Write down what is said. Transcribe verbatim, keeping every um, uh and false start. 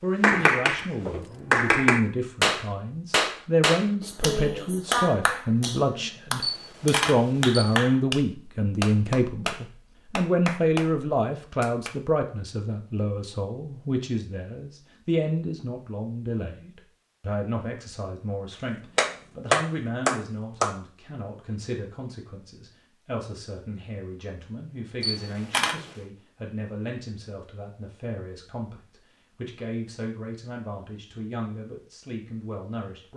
For in the irrational world, between the different kinds, there reigns perpetual strife and bloodshed, the strong devouring the weak and the incapable. And when failure of life clouds the brightness of that lower soul, which is theirs, the end is not long delayed. I had not exercised more restraint, but the hungry man does not and cannot consider consequences, else a certain hairy gentleman, who figures in ancient history, had never lent himself to that nefarious compact, which gave so great an advantage to a younger but sleek and well-nourished